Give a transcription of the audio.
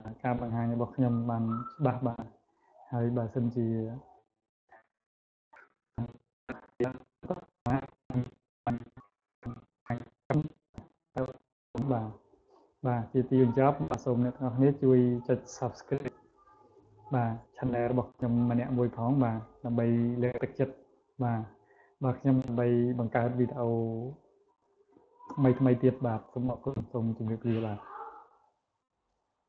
ការបង្ហាញរបស់ខ្ញុំបានច្បាស់បាទហើយបើសិនជាបាទជាទីបញ្ចប់បាទសូមអ្នកទាំងអស់គ្នាជួយចុច Subscribe បាទ Channel របស់ខ្ញុំម្នាក់មួយផងបាទដើម្បីលើកទឹកចិត្តបាទខ្ញុំដើម្បីបង្កើតវីដេអូថ្មីទៀតបាទសូមអរគុណសូមជម្រាបលាបាទ